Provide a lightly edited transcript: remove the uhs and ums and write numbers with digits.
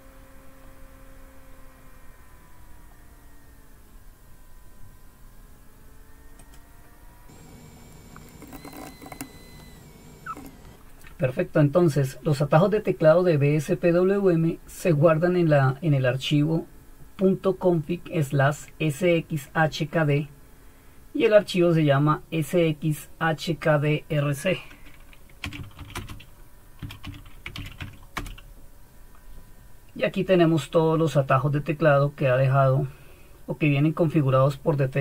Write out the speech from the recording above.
Perfecto, entonces los atajos de teclado de BSPWM se guardan en el archivo .config/sxhkd y el archivo se llama sxhkdrc. Y aquí tenemos todos los atajos de teclado que ha dejado o que vienen configurados por defecto